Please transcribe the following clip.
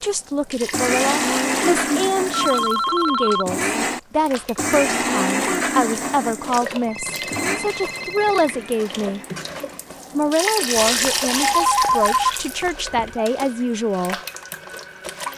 Just look at it, Marilla. Miss Anne Shirley Green Gables. That is the first time I was ever called Miss. Such a thrill as it gave me. Marilla wore her amethyst brooch to church that day as usual.